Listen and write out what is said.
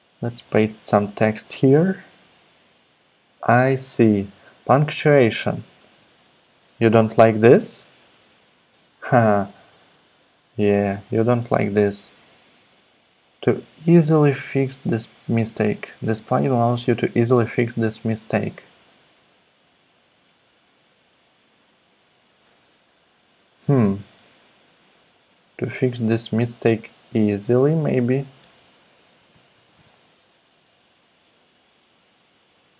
Let's paste some text here. I see. Punctuation. You don't like this? Haha. Yeah, you don't like this. To easily fix this mistake. This plugin allows you to easily fix this mistake. To fix this mistake easily, maybe.